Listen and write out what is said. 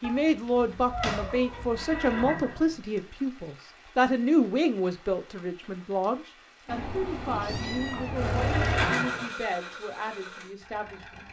He made Lord Buckingham a bait for such a multiplicity of pupils that a new wing was built to Richmond Lodge, and 35 new little whitish dimity beds were added to the establishment.